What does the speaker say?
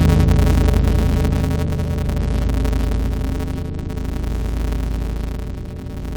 (no speech)